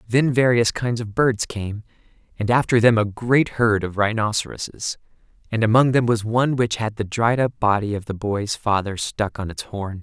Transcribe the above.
Then various kinds of birds came, and after them a great herd of rhinoceroses. And among them was one which had the dried-up body of the boy's father stuck on its horn.